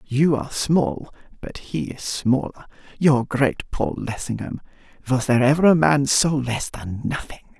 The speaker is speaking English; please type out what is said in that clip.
You are small, but he is smaller. Your great Paul Lessingham. Was there ever a man so less than nothing?